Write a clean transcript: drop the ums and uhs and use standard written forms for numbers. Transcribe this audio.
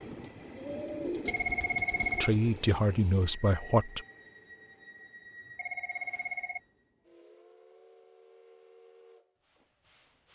380 hardly knows by what.